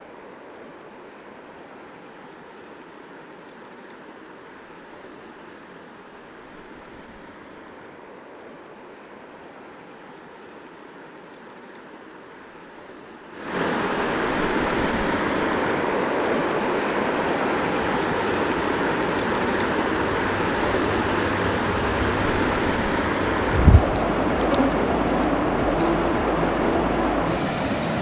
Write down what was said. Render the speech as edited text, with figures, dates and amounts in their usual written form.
(no speech)